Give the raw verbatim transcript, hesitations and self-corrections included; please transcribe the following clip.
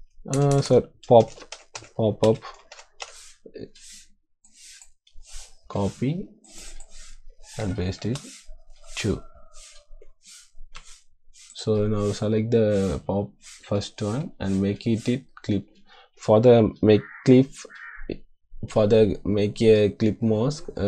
uh, sir pop pop up copy and paste it to. So now select the pop first one and make it it clip. For the make clip for the make a clip mask, uh,